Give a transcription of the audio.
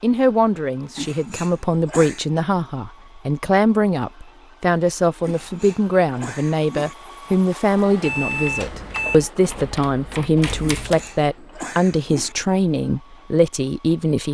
In her wanderings, she had come upon the breach in the ha-ha, and clambering up, found herself on the forbidden ground of a neighbour whom the family did not visit. Was this the time for him to reflect that, under his training, Letty, even if he